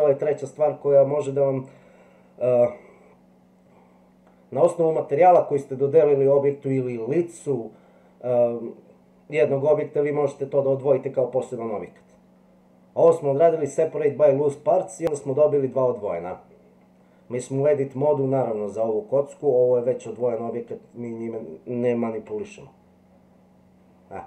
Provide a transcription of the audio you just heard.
Ovo je treća stvar koja može da vam na osnovu materijala koji ste dodelili objektu ili licu jednog objekta, vi možete to da odvojite kao poseban objekat. Ovo smo odradili separate by loose parts i onda smo dobili dva odvojena. Mi smo u edit modu, naravno, za ovu kocku, ovo je već odvojen objekat, mi njime ne manipulišemo.